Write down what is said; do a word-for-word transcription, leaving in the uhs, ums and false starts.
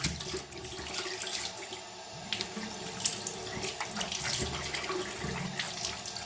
(no speech)